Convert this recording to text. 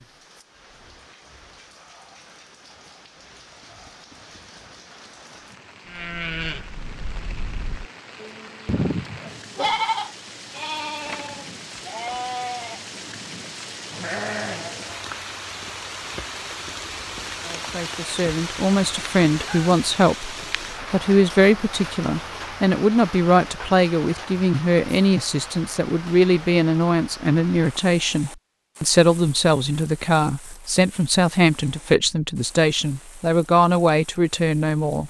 A servant, almost a friend, who wants help, but who is very particular, and it would not be right to plague her with giving her any assistance that would really be an annoyance and an irritation. They settled themselves into the car, sent from Southampton to fetch them to the station. They were gone away to return no more.